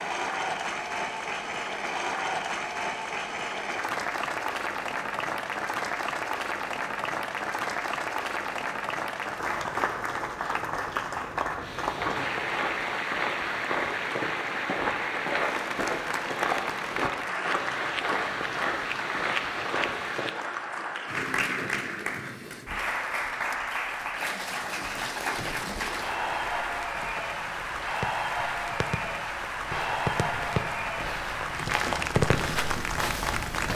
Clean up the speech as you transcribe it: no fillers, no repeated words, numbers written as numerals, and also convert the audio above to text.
(no speech)